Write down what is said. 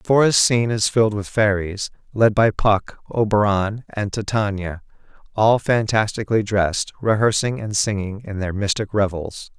Forest scene is filled with fairies, led by Puck, Oberon, and Titania, all fantastically dressed, rehearsing and singing in their mystic revels.